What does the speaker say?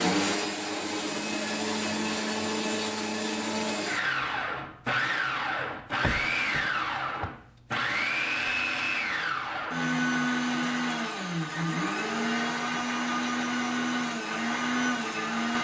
(no speech)